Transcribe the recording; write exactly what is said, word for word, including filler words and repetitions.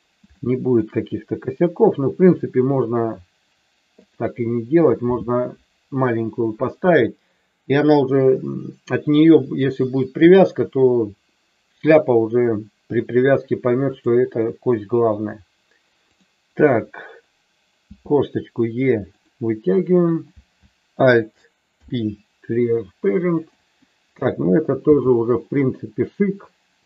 не будет каких-то косяков. Но в принципе можно так и не делать. Можно маленькую поставить. И она уже от нее, если будет привязка, то шляпа уже при привязке поймет, что это кость главная. Так, косточку Е вытягиваем. Alt-P Clear Parent. Так, ну это тоже уже в принципе шик.